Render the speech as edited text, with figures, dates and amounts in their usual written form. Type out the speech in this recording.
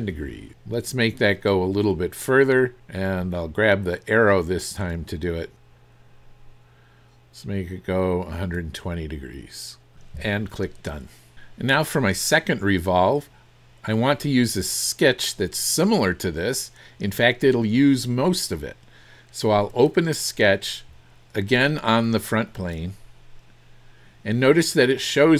degree. Let's make that go a little bit further, and I'll grab the arrow this time to do it. Let's make it go 120 degrees and click done. And now for my second revolve, I want to use a sketch that's similar to this. In fact, it'll use most of it. So I'll open a sketch again on the front plane, and notice that it shows